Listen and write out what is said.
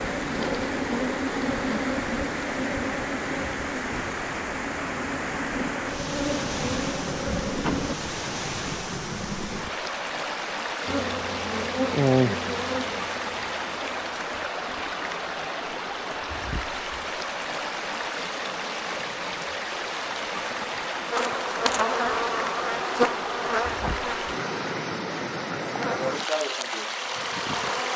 (no speech)